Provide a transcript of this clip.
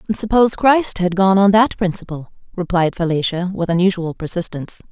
"Suppose Christ had gone on that principle," replied Falacia with unusual persistence.